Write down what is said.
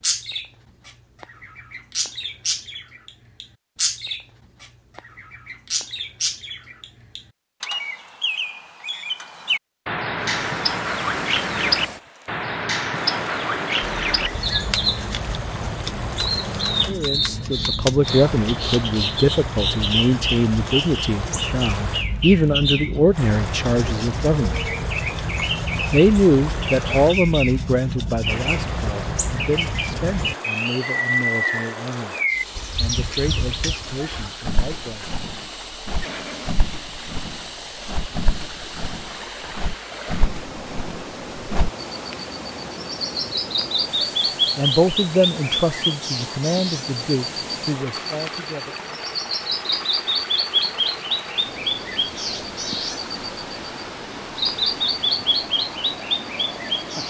With the public revenue could with difficulty maintain the dignity of the crown, even under the ordinary charges of government. They knew that all the money granted by the last power had been spent on naval and military armaments, and the great anticipations were likewise. And both of them entrusted to the command of the Duke, who was altogether